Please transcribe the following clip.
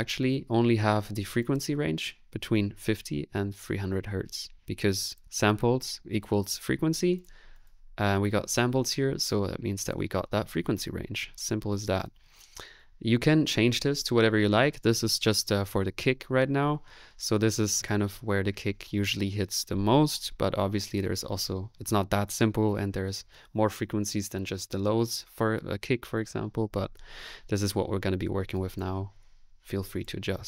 actually only have the frequency range between 50 and 300 Hertz, because samples equals frequency. We got samples here, so that means that we got that frequency range. Simple as that. You can change this to whatever you like. This is just for the kick right now. So this is kind of where the kick usually hits the most, but obviously there's also, it's not that simple, and there's more frequencies than just the lows for a kick, for example, but this is what we're going to be working with now. Feel free to adjust.